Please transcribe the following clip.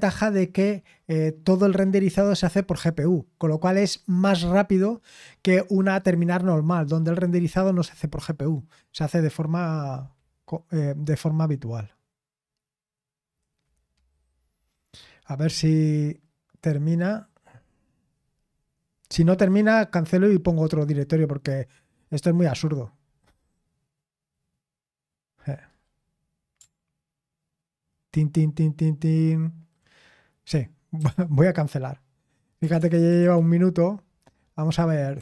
ventaja de que todo el renderizado se hace por GPU, con lo cual es más rápido que una terminal normal, donde el renderizado no se hace por GPU, se hace de forma habitual. A ver si termina. Si no termina, cancelo y pongo otro directorio porque esto es muy absurdo. Tin, tin, tin, tin, tin. Sí, voy a cancelar. Fíjate que ya lleva un minuto. Vamos a ver.